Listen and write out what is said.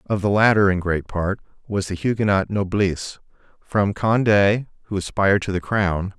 Of the latter, in great part, was the Huguenot noblesse. From Condé, who aspired to the crown,